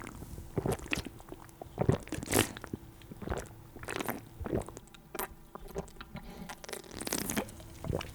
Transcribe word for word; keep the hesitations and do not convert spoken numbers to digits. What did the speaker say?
(no speech)